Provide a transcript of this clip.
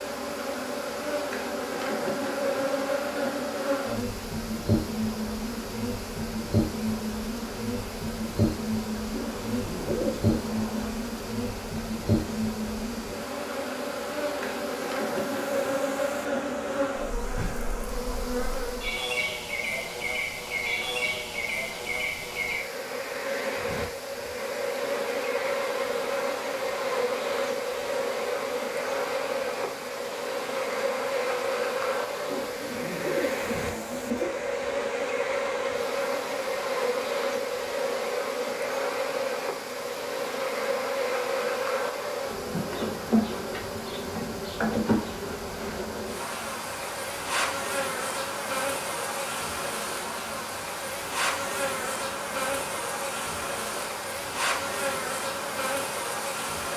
(no speech)